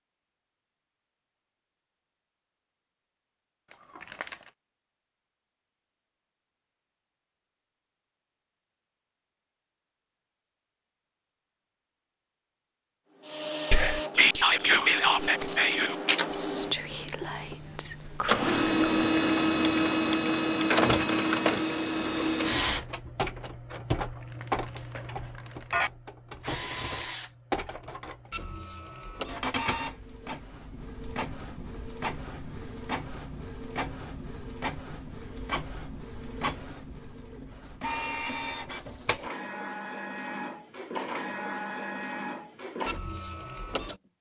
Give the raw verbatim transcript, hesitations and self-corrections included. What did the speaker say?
Streetlights crackle.